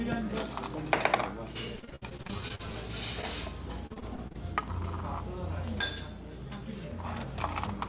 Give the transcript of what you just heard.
(no speech)